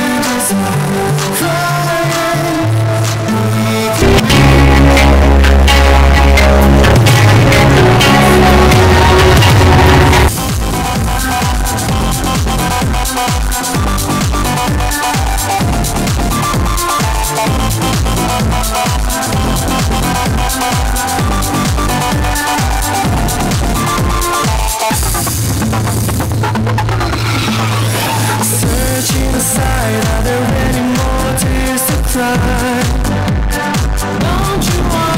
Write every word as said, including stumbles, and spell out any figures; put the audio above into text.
Are there any more tears to cry? Don't you want